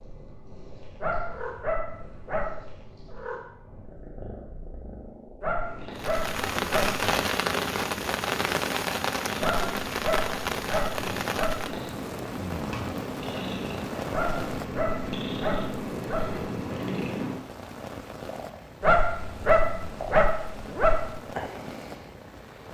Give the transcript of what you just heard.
(no speech)